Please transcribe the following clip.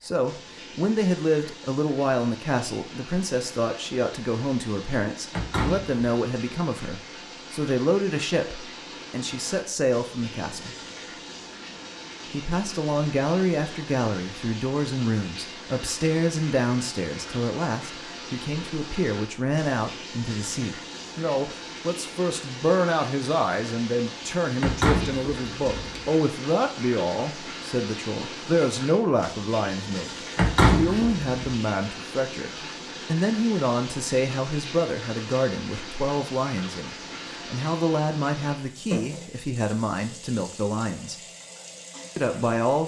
So, when they had lived a little while in the castle, the princess thought she ought to go home to her parents and let them know what had become of her. So they loaded a ship, and she set sail from the castle. He passed along gallery after gallery, through doors and rooms, upstairs and downstairs, till at last he came to a pier which ran out into the sea. No, let's first burn out his eyes and then turn him adrift in a little boat. Oh, if that be all, said the troll, there's no lack of lion's milk. We only had the man to fetch it. And then he went on to say how his brother had a garden with 12 lions in it, and how the lad might have the key if he had a mind to milk the lions. Up by all